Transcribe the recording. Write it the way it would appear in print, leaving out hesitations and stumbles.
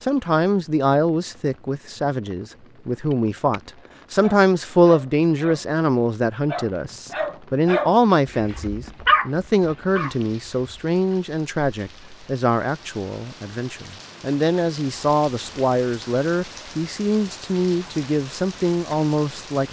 Sometimes the isle was thick with savages, with whom we fought, sometimes full of dangerous animals that hunted us. But in all my fancies, nothing occurred to me so strange and tragic as our actual adventure. And then as he saw the squire's letter, he seemed to me to give something almost like